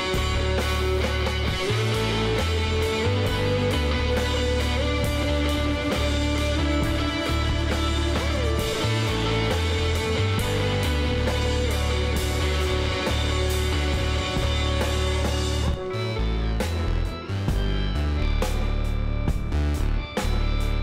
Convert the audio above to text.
(no speech)